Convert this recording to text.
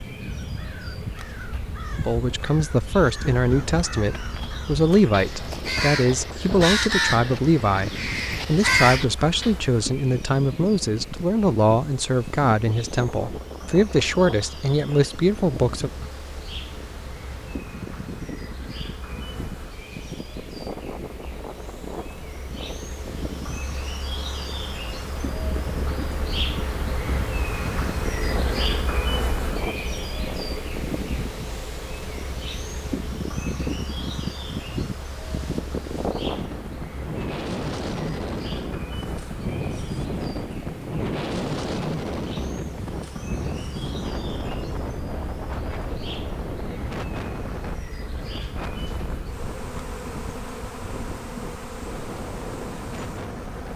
which comes the first in our New Testament, was a Levite. That is, he belonged to the tribe of Levi, and this tribe was specially chosen in the time of Moses to learn the law and serve God in his temple. 3 of the shortest and yet most beautiful books of